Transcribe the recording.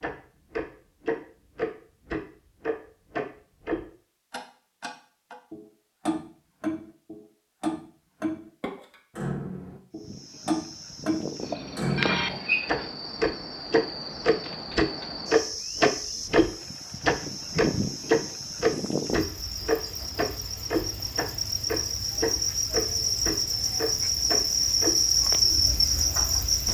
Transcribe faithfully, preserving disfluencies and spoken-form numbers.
(no speech)